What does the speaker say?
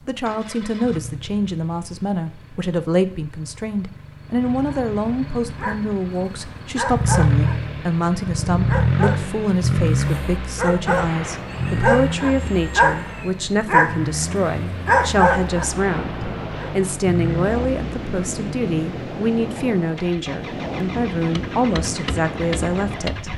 The child seemed to notice the change in the master's manner, which had of late been constrained, and in one of their long postprandial walks she stopped suddenly, and mounting a stump, looked full in his face with big searching eyes. The poetry of nature, which nothing can destroy, shall hedge us round, and standing loyally at the post of duty, we need fear no danger, and my room almost exactly as I left it.